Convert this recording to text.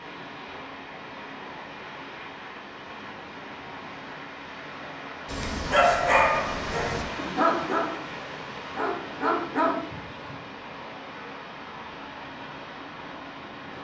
(no speech)